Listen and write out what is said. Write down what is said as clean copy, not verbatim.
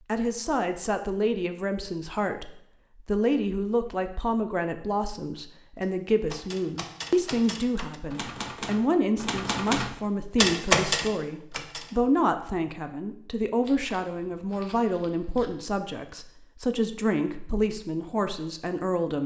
At his side sat the lady of Remsen's heart, the lady who looked like pomegranate blossoms and the gibbous moon. These things do happen, and one instance must form a theme for this story, though not, thank Heaven, to the overshadowing of more vital and important subjects, such as drink, policemen, horses, and earldom.